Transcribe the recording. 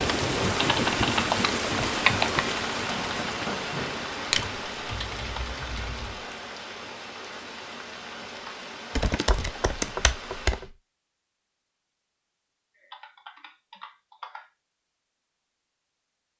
(no speech)